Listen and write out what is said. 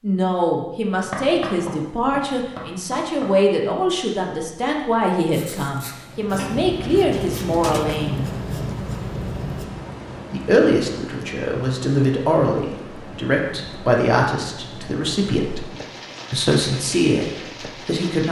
No, he must take his departure in such a way that all should understand why he had come. He must make clear his moral aim. The earliest literature was delivered orally, direct by the artist to the recipient, so sincere that he could not